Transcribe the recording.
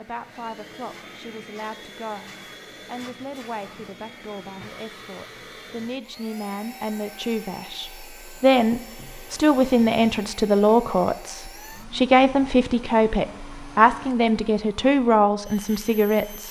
About 5 o'clock she was allowed to go, and was led away through the back door by her escort, the Nijni man and the Chuvash. Then, still within the entrance to the law courts, she gave them 50 kopek, asking them to get her 2 rolls and some cigarettes.